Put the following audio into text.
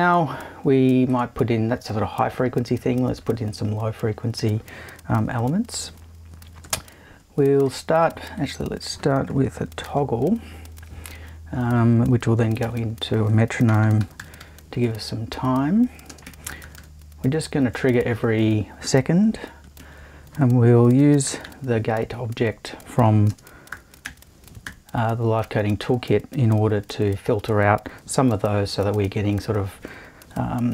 Now we might put in, that's a sort of high frequency thing, let's put in some low frequency elements. We'll start, actually let's start with a toggle, which will then go into a metronome to give us some time. We're just going to trigger every second, and we'll use the gate object from the live coding toolkit in order to filter out some of those so that we're getting sort of